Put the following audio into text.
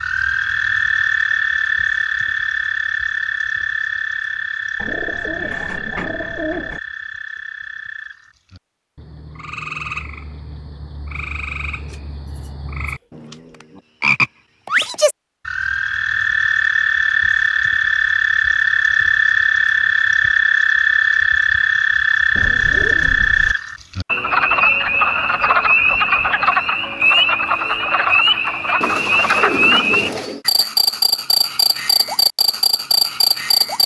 (no speech)